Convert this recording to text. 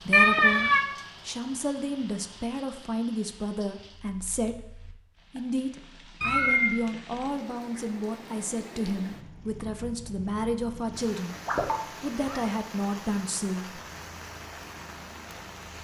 Thereupon, Shams al-Din despaired of finding his brother and said, "Indeed, I went beyond all bounds in what I said to him with reference to the marriage of our children. Would that I had not done so."